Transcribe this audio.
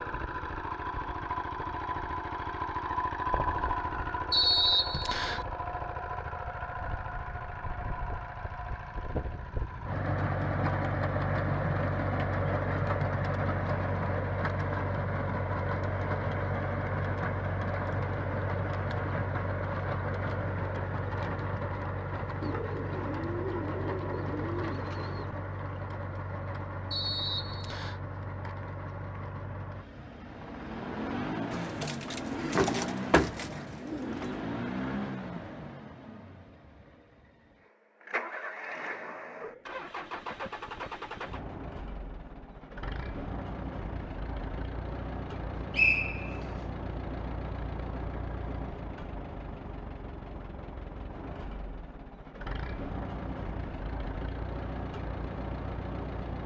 (no speech)